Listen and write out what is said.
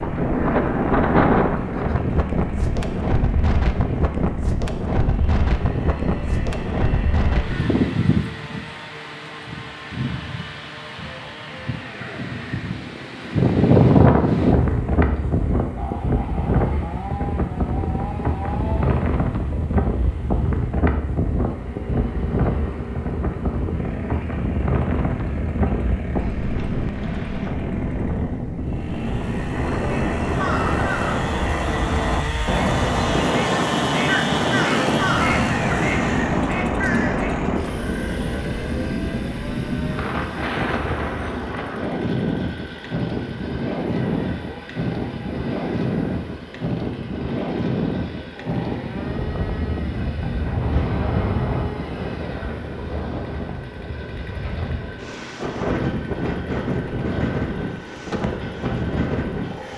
(no speech)